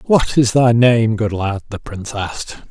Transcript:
"What is thy name, good lad?" the prince asked.